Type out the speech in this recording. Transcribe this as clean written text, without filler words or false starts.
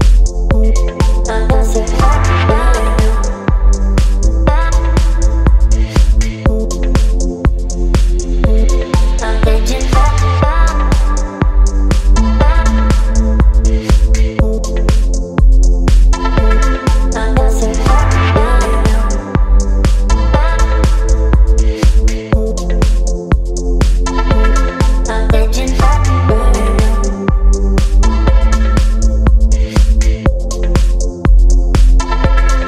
(no speech)